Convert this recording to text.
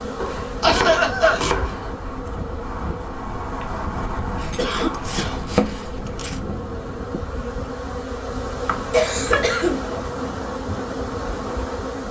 (no speech)